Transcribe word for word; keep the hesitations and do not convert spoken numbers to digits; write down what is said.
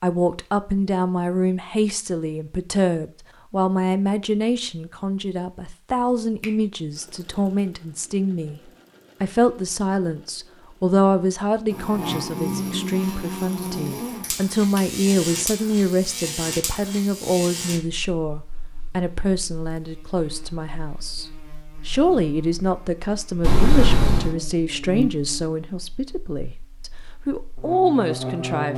I walked up and down my room hastily and perturbed, while my imagination conjured up a thousand images to torment and sting me. I felt the silence, although I was hardly conscious of its extreme profundity, until my ear was suddenly arrested by the paddling of oars near the shore, and a person landed close to my house. Surely it is not the custom of Englishmen to receive strangers so inhospitably, who almost contrived